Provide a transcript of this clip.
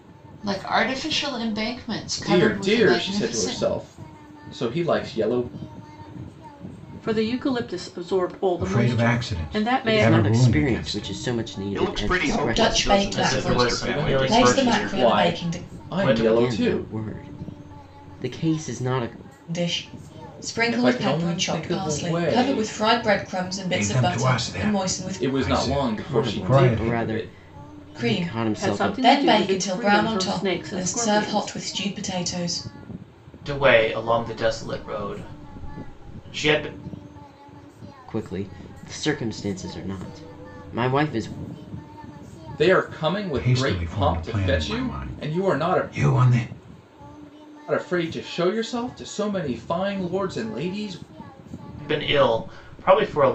Like artificial embankments covered with dear, she said to herself. So he likes yellow. For the eucalyptus absorbed all the moisture. Afraid of accidents. And that may have an experience, which is so much needed. It looks pretty hard. Dutch baked apples. Place the mackerel in the baking dish. I am yellow too. The case is not a dish. Sprinkle with pepper and chopped parsley. Cover with fried breadcrumbs and bits of butter, and moisten with. It was not long before she did. Rather, cream. Then bake until brown on top, and serve hot with stewed potatoes. Away along the desolate road. She had been. Quickly, the circumstances are not. My wife is. They are coming with great pomp to fetch you, and you are not afraid to show yourself to so many fine lords and ladies. Been ill, probably for a